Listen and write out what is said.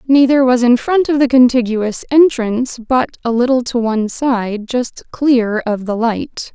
Neither was in front of the contiguous entrance, but a little to one side, just clear of the light.